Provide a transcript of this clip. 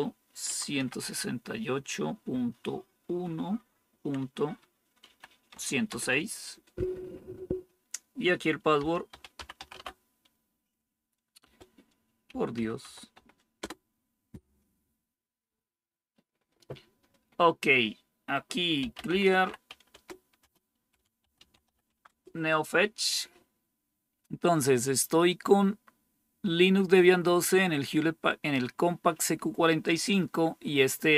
168.1.106 y aquí el password. Por Dios. Ok, aquí clear NeoFetch. Entonces estoy con Linux Debian 12 en el Compact CQ45 y este